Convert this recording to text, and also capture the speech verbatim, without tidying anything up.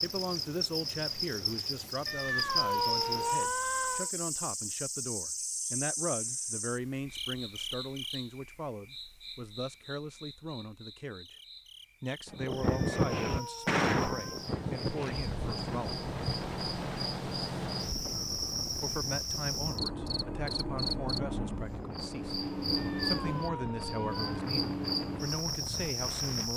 It belongs to this old chap here who has just dropped out of the skies onto his head. Chuck it on top and shut the door. And that rug, the very mainspring of the startling things which followed, was thus carelessly thrown onto the carriage. Next, they were alongside their unsuspecting prey, and pouring in a first volley. For from that time onwards, attacks upon foreign vessels practically ceased. Something more than this, however, was needed, for no one could say how soon the